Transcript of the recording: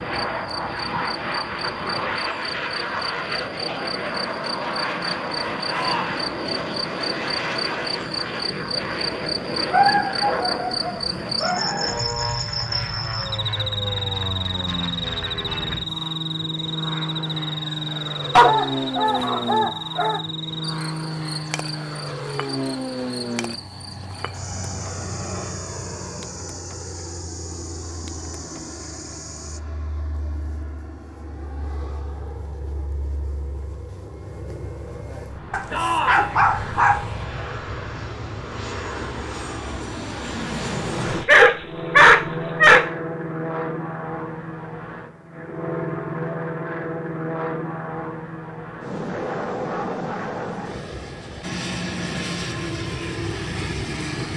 (no speech)